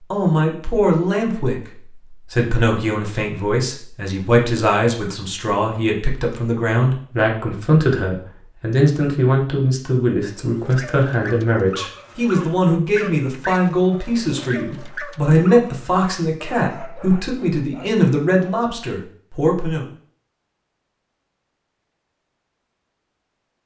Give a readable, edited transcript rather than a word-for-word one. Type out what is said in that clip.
"Oh, my poor Lampwick," said Pinocchio in a faint voice, as he wiped his eyes with some straw he had picked up from the ground. Rag confronted her, and instantly went to Mr. Willis to request her hand in marriage. "He was the one who gave me the 5 gold pieces for you, but I met the fox and the cat, who took me to the Inn of the Red Lobster." Poor Pinocchio.